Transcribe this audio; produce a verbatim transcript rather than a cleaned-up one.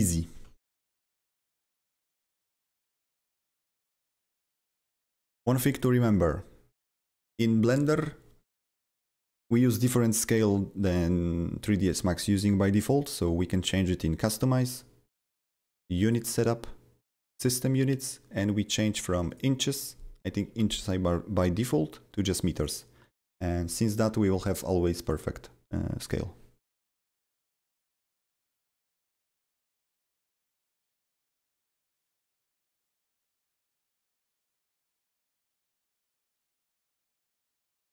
Easy. One thing to remember. In Blender, we use different scale than three D S Max using by default, so we can change it in Customize, Unit Setup, System Units, and we change from inches, I think inches are by default, to just meters. And since that, we will have always perfect uh, scale.